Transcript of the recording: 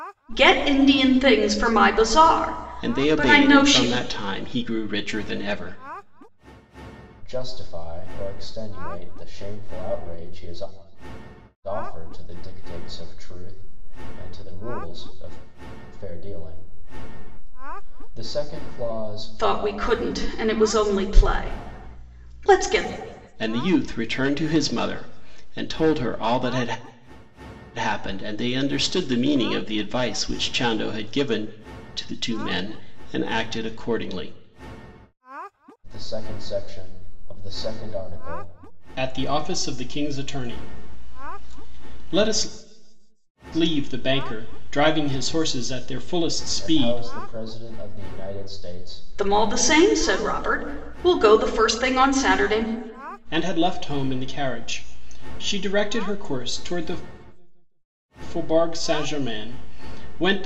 Get Indian things for my bazaar. And they obeyed, and from that time he grew richer than ever. Justify or extenuate the shameful outrage he has offered to the dictates of truth and to the rules of fair dealing. The second clause... Thought we couldn't, and it was only play. Let's get... And the youth returned to his mother, and told her all that had happened, and they understood the meaning of the advice which Chando had given to the two men, and acted accordingly. The second section of the second article. At the office of the king's attorney. Let us leave the banker driving his horses at their fullest speed. How is the President of the United States? Them all the same, said Robert. We'll go the first thing on Saturday. And had left home in the carriage. She directed her course toward the Faubourg Saint-Germain, went